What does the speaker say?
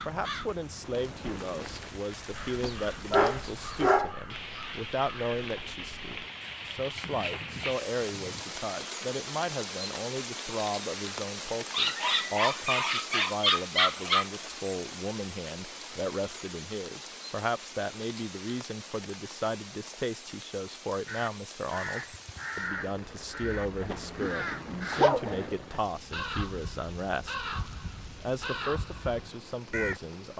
Perhaps what enslaved Hugh most was the feeling that the damsel stooped to him, without knowing that she stooped. So slight, so airy was the touch, that it might have been only the throb of his own pulses, all consciously vital about the wonderful woman hand that rested in his. Perhaps that may be the reason for the decided distaste he shows for it now, Mr. Arnold. Had begun to steal over his spirit, soon to make it toss in feverish unrest. As the first effects of some poisons